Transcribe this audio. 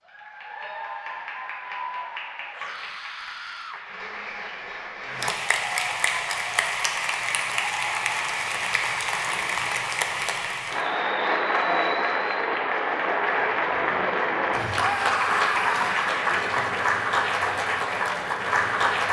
(no speech)